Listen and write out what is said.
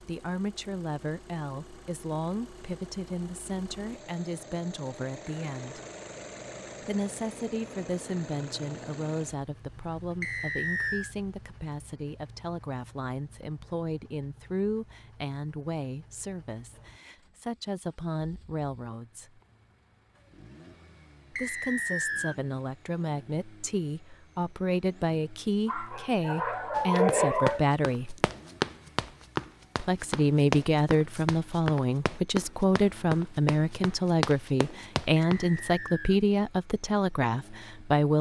The armature lever L is long, pivoted in the center, and is bent over at the end. The necessity for this invention arose out of the problem of increasing the capacity of telegraph lines employed in through and way service, such as upon railroads. This consists of an electromagnet, T, operated by a key, K, and separate battery. Complexity may be gathered from the following, which is quoted from American Telegraphy and Encyclopedia of the Telegraph by